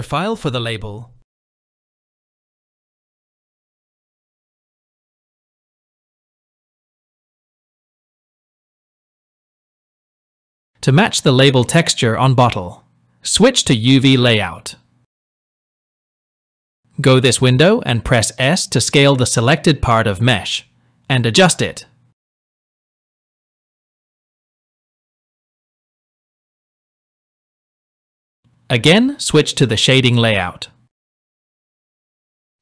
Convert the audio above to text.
file for the label. To match the label texture on bottle, switch to UV Layout. Go this window and press S to scale the selected part of mesh and adjust it. Again, switch to the shading layout.